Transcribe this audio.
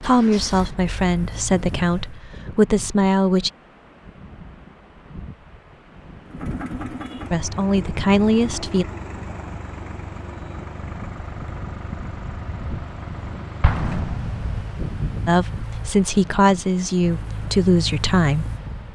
"Calm yourself, my friend," said the Count, with a smile which expressed only the kindliest feeling. "Love, since he causes you to lose your time."